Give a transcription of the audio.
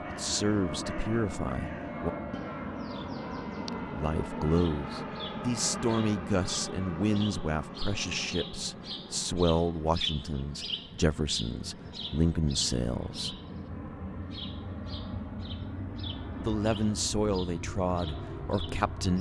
It serves to purify. Life glows. These stormy gusts and winds waft precious ships, swelled Washingtons, Jeffersons, Lincoln's sails. The leavened soil they trod, or Captain